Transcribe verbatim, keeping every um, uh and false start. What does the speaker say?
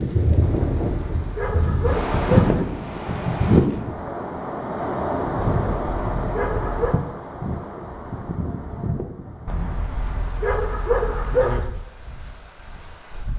Right.